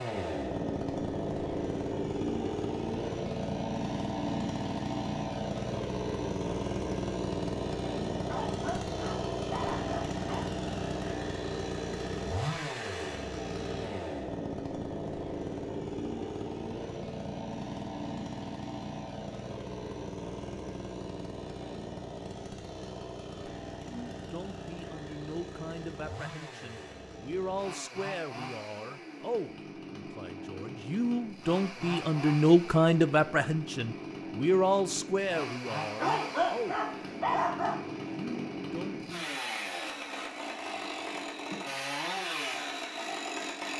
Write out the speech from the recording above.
Of apprehension. We're all square, we are. Oh, replied George, you don't be under no kind of apprehension. We're all square, we are. Oh, you don't be...